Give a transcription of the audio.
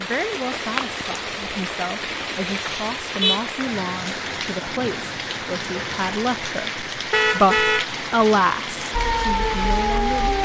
very well satisfied with himself as he crossed the mossy lawn to the place where he had left her. But, alas! he was no longer there.